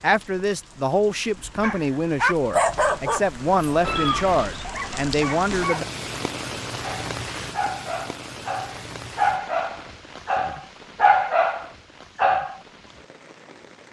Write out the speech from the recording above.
After this, the whole ship's company went ashore, except one left in charge, and they wandered about.